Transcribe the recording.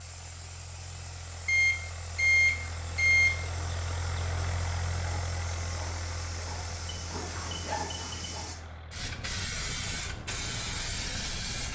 (no speech)